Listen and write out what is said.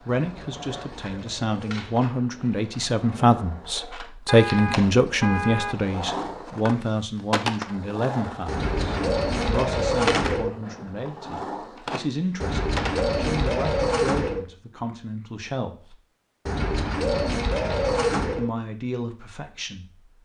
Rennick has just obtained a sounding of 187 fathoms, taken in conjunction with yesterday's 1,111 fathoms. Ross is sounding 180. This is interesting, showing the rapid gradient of the continental shelf. My ideal of perfection